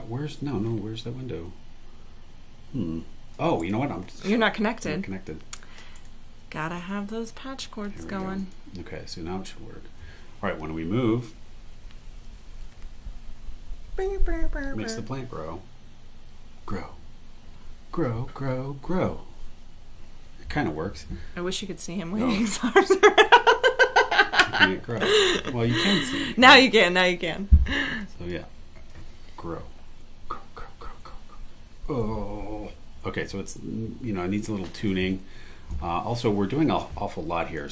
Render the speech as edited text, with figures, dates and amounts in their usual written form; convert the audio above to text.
Where's the window? Oh, you know what? You're not connected. I'm not connected. Gotta have those patch cords going. Go. Okay, so now it should work. All right, when we move, it makes the plant grow. Grow. Grow, grow, grow. It kind of works. I wish you could see him waving his arms around. Making it grow. Well, you can see it. Now you can. Now you can. So yeah, grow. Grow, grow, grow, grow, grow. Oh. Okay, so it's, it needs a little tuning. Also, we're doing an awful lot here.